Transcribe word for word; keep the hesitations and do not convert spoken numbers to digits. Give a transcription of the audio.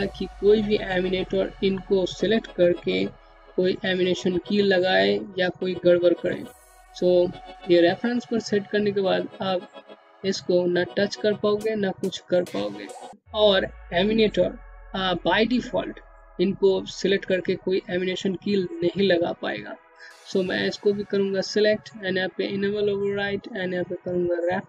कि कोई भी एमिनेटर इनको सेलेक्ट करके कोई एमिनेशन की लगाए या कोई गड़बड़ करे। सो so, ये रेफरेंस पर सेट करने के बाद आप इसको ना टच कर पाओगे ना कुछ कर पाओगे। और एमिनेटर बाय डिफ़ॉल्ट इनको सिलेक्ट करके कोई एमिनेशन की नहीं लगा पाएगा। सो so, मैं इसको भी करूँगा सिलेक्ट एंड यहाँ पे इनेबल ओवरराइड एंड यहाँ पे करूँगा रैप